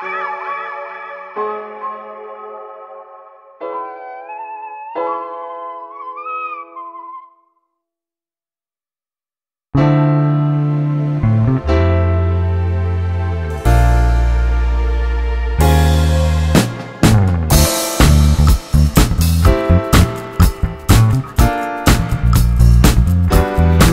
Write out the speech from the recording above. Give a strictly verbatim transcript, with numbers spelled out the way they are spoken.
(no speech)